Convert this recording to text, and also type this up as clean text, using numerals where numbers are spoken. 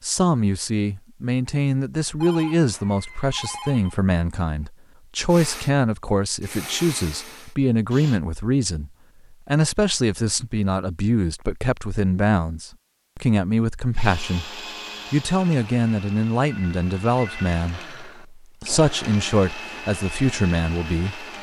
Some, you see, maintain that this really is the most precious thing for mankind. Choice can, of course, if it chooses, be in agreement with reason, and especially if this be not abused but kept within bounds. Looking at me with compassion, you tell me again that an enlightened and developed man, such, in short, as the future man will be,